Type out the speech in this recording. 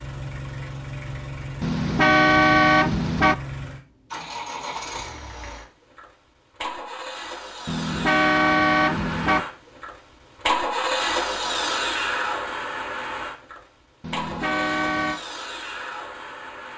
(no speech)